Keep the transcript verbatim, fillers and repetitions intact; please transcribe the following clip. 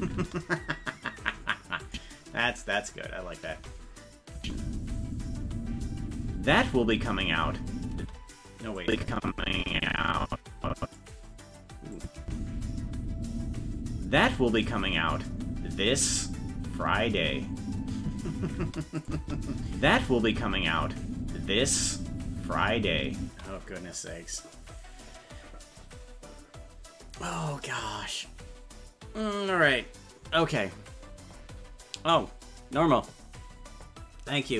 that's that's good. I like that. That will be coming out. No wait, coming out. Ooh. That will be coming out this Friday. That will be coming out this Friday. Oh, goodness sakes. Oh, gosh. Mm, Alright. Okay. Oh, normal. Thank you.